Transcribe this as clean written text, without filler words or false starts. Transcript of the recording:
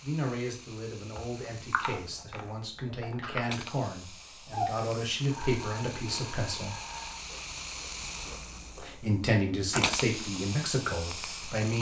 Nina raised the lid of an old empty case that had once contained canned corn and got out a sheet of paper and a piece of pencil. Intending to seek safety in Mexico by means